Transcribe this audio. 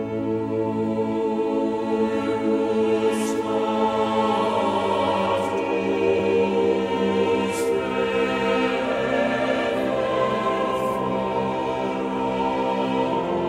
(no speech)